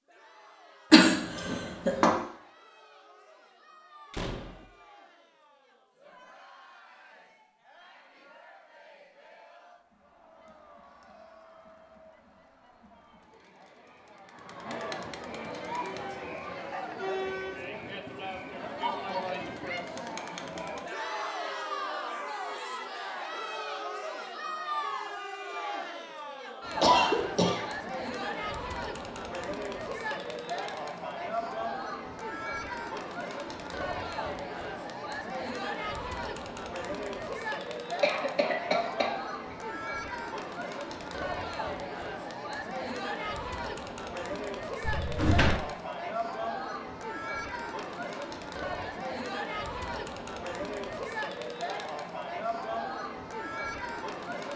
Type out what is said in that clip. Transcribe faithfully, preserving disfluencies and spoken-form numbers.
(no speech)